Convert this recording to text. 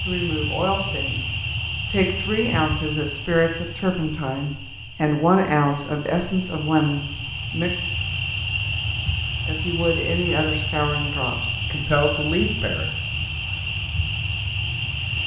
to remove oil stains. Take 3 ounces of spirits of turpentine and 1 ounce of essence of lemon. Mix as you would any other scouring drops. Compelled to leaf ferrets.